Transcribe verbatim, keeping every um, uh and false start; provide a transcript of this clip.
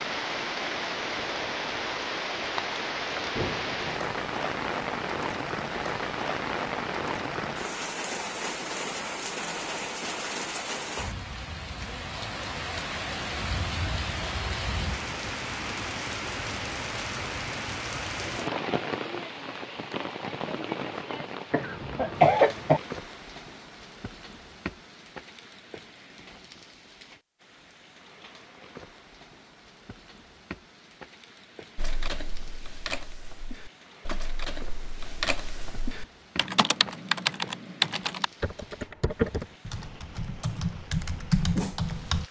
(no speech)